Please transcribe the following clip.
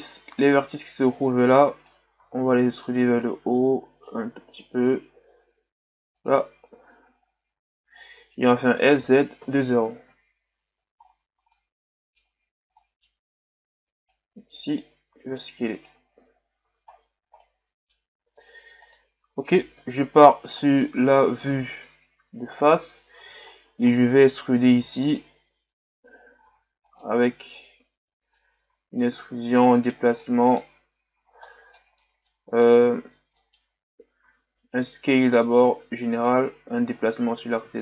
les vertices qui se trouvent là, on va les soulever vers le haut un tout petit peu. Là. Et on fait un LZ de 0. Ici, je vais scaler. Ok, je pars sur la vue de face et je vais extruder ici avec une extrusion en déplacement, un scale d'abord général, un déplacement sur l'axe des